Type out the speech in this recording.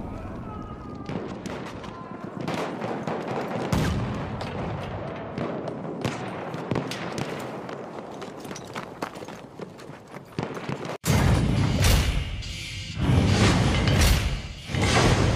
(no speech)